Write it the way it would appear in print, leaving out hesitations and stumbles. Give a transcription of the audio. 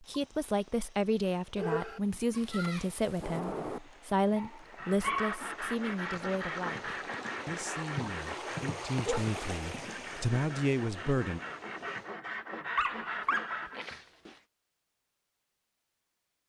Keith was like this every day after that when Susan came in to sit with him. Silent, listless, seemingly devoid of life. This same year, 1823, Thénardier was burdened.